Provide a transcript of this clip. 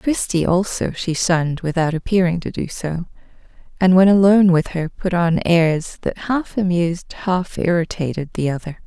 Christie also she shunned without appearing to do so, and when alone with her put on airs that half amused, half irritated the other.